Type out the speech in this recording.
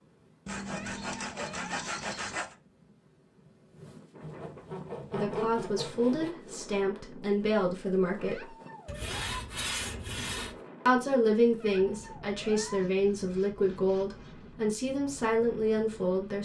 The cloth was folded, stamped, and baled for the market. Clouds are living things. I trace their veins of liquid gold and see them silently unfold their